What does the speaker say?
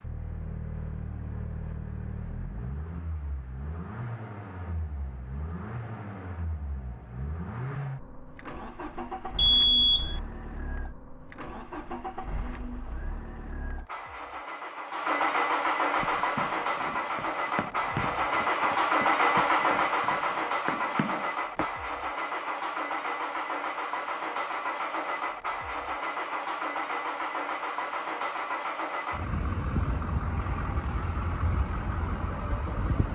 (no speech)